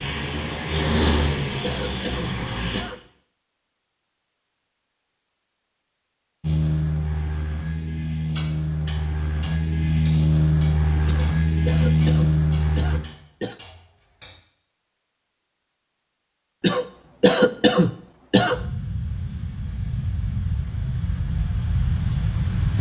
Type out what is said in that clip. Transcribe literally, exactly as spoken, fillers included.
(no speech)